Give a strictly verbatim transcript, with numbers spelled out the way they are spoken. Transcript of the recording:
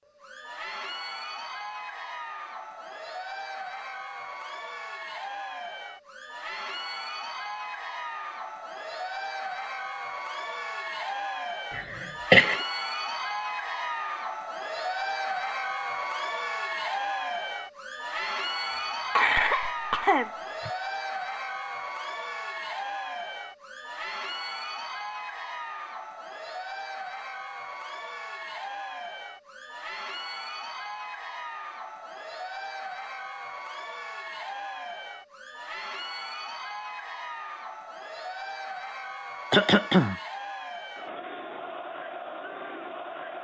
(no speech)